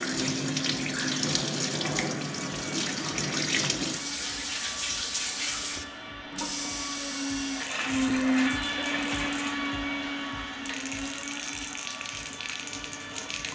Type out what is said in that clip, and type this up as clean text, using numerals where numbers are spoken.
(no speech)